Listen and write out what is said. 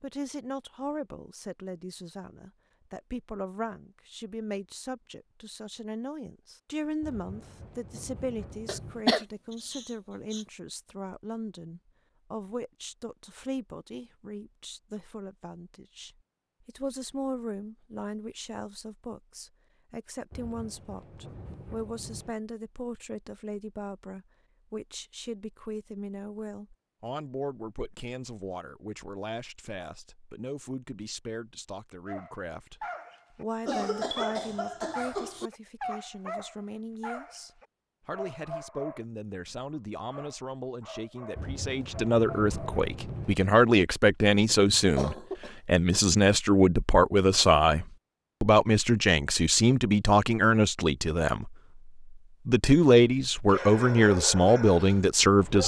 "But is it not horrible," said Lady Susanna, "that people of rank should be made subject to such an annoyance?" During the month, the disabilities created a considerable interest throughout London, of which Dr. Fleabody reaped the full advantage. It was a small room lined with shelves of books, except in one spot, where was suspended a portrait of Lady Barbara, which she had bequeathed him in her will. On board were put cans of water, which were lashed fast, but no food could be spared to stock the rude craft. Why then deprive him of the greatest gratification of his remaining years? Hardly had he spoken than there sounded the ominous rumble and shaking that presaged another earthquake. "We can hardly expect any so soon," and Mrs. Nestor would depart with a sigh. About Mr. Jenks, who seemed to be talking earnestly to them. The two ladies were over near the small building that served as